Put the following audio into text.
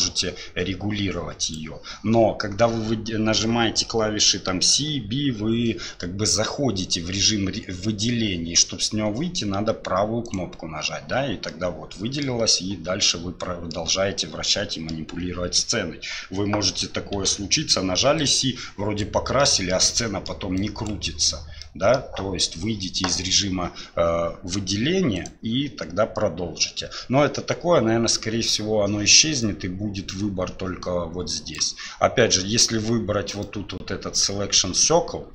можете регулировать ее. Но когда вы нажимаете клавиши там C, B, вы как бы заходите в режим выделения. Чтобы с него выйти, надо правую кнопку нажать, да, и тогда вот выделилось, и дальше вы продолжаете вращать и манипулировать сценой. Вы можете такое случиться, нажали C, вроде покрасили, а сцена потом не крутится. Да, то есть выйдите из режима выделения и тогда продолжите. Но это такое, наверное, скорее всего оно исчезнет и будет выбор только вот здесь. Опять же, если выбрать вот тут вот этот Selection Circle,